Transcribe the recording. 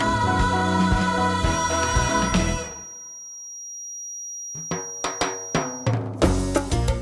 (no speech)